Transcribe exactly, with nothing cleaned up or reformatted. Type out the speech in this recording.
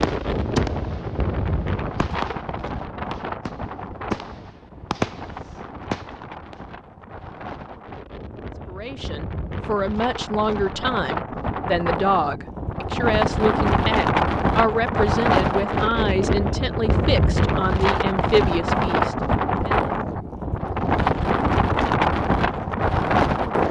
Inspiration for a much longer time than the dog. Picturesque looking pack are represented with eyes intently fixed on the amphibious beast.